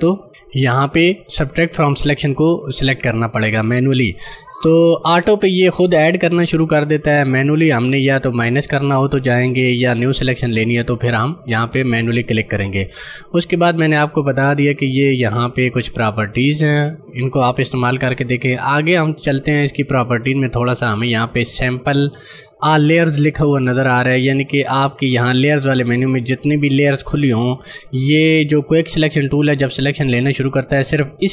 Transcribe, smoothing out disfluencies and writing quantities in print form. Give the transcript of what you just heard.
तो यहाँ पे सब्ट्रैक्ट फ्रॉम सिलेक्शन को सिलेक्ट करना पड़ेगा मैनुअली। तो ऑटो पे ये खुद ऐड करना शुरू कर देता है। मैनुअली हमने या तो माइनस करना हो तो जाएंगे, या न्यू सिलेक्शन लेनी है तो फिर हम यहाँ पे मैनुअली क्लिक करेंगे। उसके बाद मैंने आपको बता दिया कि ये यहाँ पे कुछ प्रॉपर्टीज़ हैं, इनको आप इस्तेमाल करके देखें। आगे हम चलते हैं, इसकी प्रॉपर्टी में थोड़ा सा हमें यहाँ पे सैम्पल ऑल लेयर्स लिखा हुआ नज़र आ रहा है, यानी कि आपके यहाँ लेयर्स वाले मेन्यू में जितनी भी लेयर्स खुली हों, ये जो क्विक सिलेक्शन टूल है जब सिलेक्शन लेना शुरू करता है सिर्फ इस